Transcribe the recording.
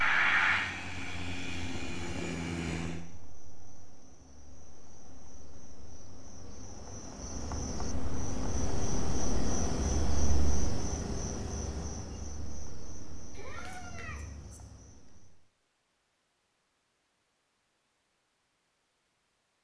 (no speech)